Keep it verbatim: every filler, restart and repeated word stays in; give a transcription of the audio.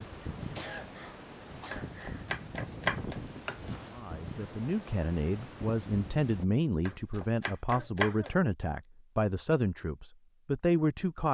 That the new cannonade was intended mainly to prevent a possible return attack by the Southern troops, but they were too cautious.